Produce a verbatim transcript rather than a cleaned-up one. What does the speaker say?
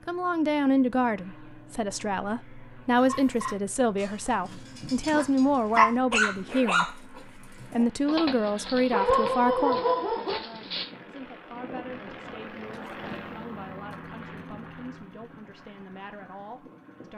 "Come along down into garden," said Estrella, now as interested as Sylvia herself, "and tells me more where nobody will be hearing." And the two little girls hurried off to a far corner. Isn't that far better than to stay here, hung by a lot of country bumpkins who don't understand the matter at all?